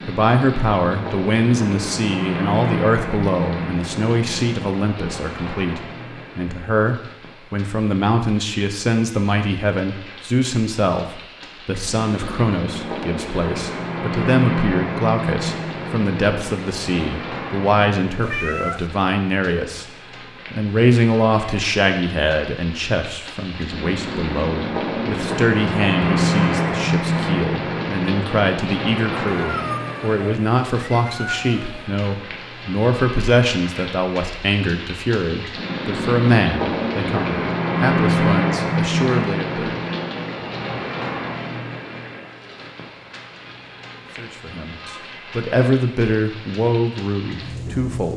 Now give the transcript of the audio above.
For by her power the winds and the sea and all the earth below and the snowy sheet of Olympus are complete. And to her, when from the mountains she ascends the mighty heaven, Zeus himself, the son of Cronos, gives place. But to them appeared Glaucus from the depths of the sea, the wise interpreter of divine Nereus, and raising aloft his shaggy head and chest from his waist below, with sturdy hand he seized the ship's keel, and then cried to the eager crew, for it was not for flocks of sheep, no, nor for possessions that thou wast angered to fury, but for a man they conquered. Hapless ones assuredly have been. Search for him. But ever the bitter woe grew twofold.